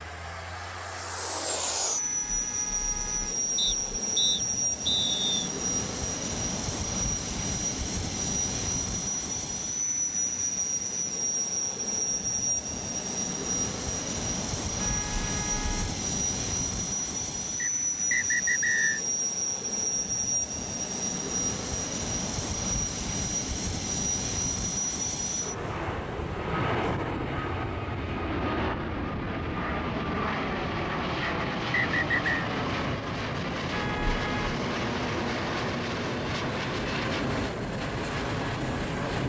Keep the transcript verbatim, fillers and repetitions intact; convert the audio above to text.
(no speech)